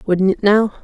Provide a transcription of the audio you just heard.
Wouldn't it now?